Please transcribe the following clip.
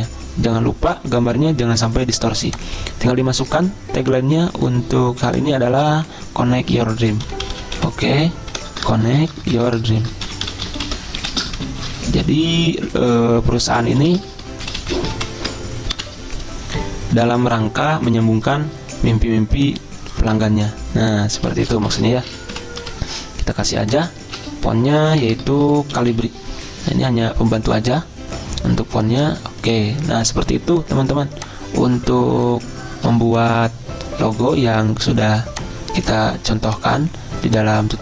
Jangan lupa gambarnya jangan sampai distorsi. Tinggal dimasukkan tagline-nya. Untuk hal ini adalah connect your dream. Oke, connect your dream. Jadi perusahaan ini dalam rangka menyambungkan mimpi-mimpi pelanggannya. Nah, seperti itu maksudnya ya. Kita kasih aja fontnya yaitu Calibri. Nah, ini hanya pembantu aja untuk fontnya. Oke, nah seperti itu teman-teman untuk membuat logo yang sudah kita contohkan di dalam tutorial